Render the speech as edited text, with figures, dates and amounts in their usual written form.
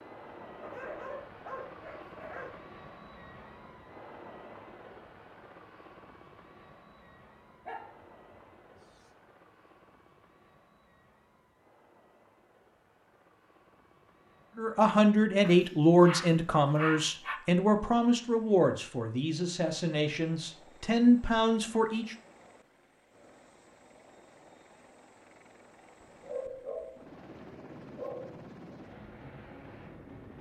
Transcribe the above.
There are 108 lords and commoners, and were promised rewards for these assassinations, 10 pounds for each.